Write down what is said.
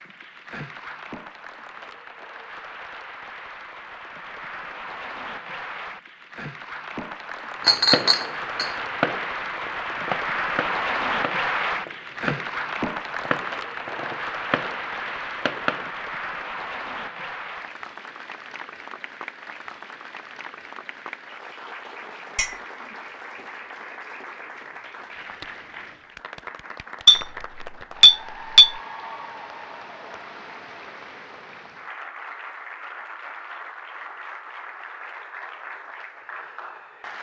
(no speech)